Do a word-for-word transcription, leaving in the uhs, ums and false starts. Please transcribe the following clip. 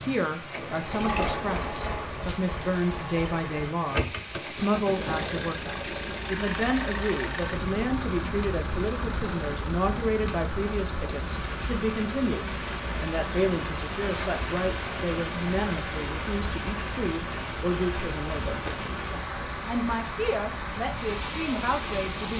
Here are some of the scraps of Miss Burns' day-by-day log, smuggled out of the workhouse. It had been agreed that the demand to be treated as political prisoners inaugurated by previous pickets should be continued, and that failing to secure such rights, they would unanimously refuse to eat food or do prison labor. And my fear lest the extreme of outrage will be